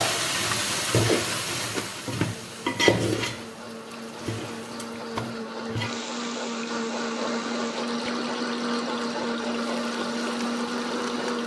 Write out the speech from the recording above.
(no speech)